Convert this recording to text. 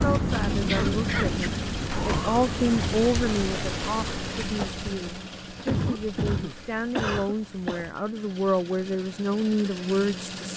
felt that as I looked at him. It all came over me with an off-putting feeling, just as if we were standing alone somewhere out of the world where there was no need of words to